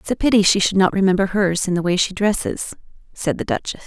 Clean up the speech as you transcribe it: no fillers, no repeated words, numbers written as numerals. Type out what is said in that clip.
"It's a pity she should not remember hers in the way she dresses," said the Duchess.